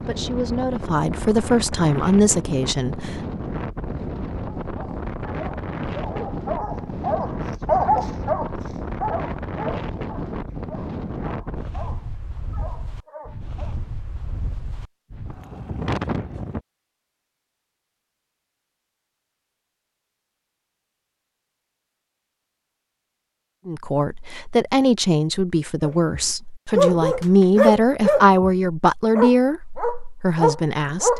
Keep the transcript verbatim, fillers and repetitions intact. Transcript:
but she was notified for the first time on this occasion. In court that any change would be for the worse. "Could you like me better if I were your butler, dear?" her husband asked.